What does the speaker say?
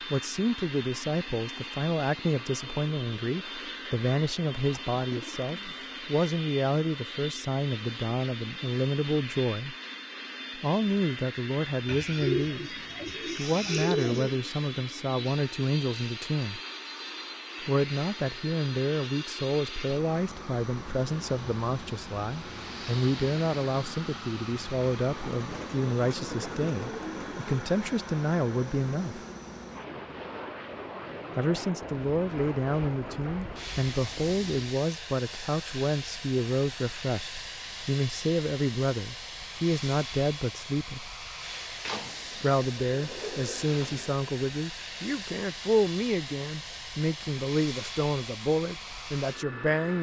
What seemed to the disciples the final acme of disappointment and grief, the vanishing of his body itself, was in reality the first sign of the dawn of an illimitable joy. All knew that the Lord had risen indeed. What matter whether some of them saw 1 or 2 angels in the tomb? Were it not that here and there a weak soul is paralyzed by the presence of the monstrous lie, and we dare not allow sympathy to be swallowed up or even righteous disdain, a contemptuous denial would be enough. Ever since the Lord lay down in the tomb, and behold, it was but a couch whence he arose refreshed, we may say of every brother, he is not dead but sleepeth. Growled the bear, as soon as he saw Uncle Wiggily. You can't fool me again, making believe a stone is a bullet, and that you're bang